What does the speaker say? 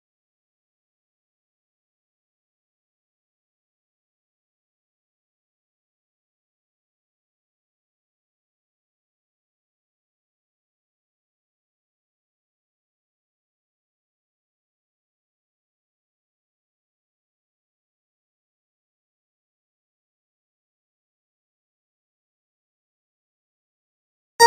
(no speech)